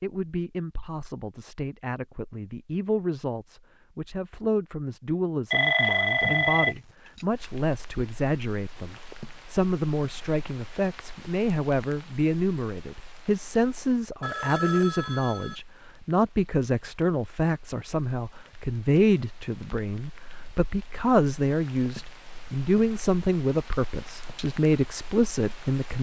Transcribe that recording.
it would be impossible to state adequately the evil results which have flowed from this dualism of mind and body, much less to exaggerate them. Some of the more striking effects may, however, be enumerated. His senses are avenues of knowledge, not because external facts are somehow conveyed to the brain, but because they are used in doing something with a purpose, which is made explicit in the